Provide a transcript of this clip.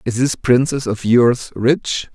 Is this princess of yours rich?